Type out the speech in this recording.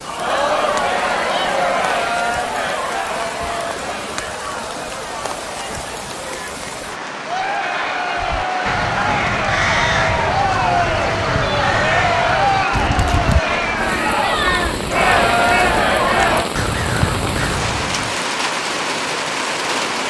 (no speech)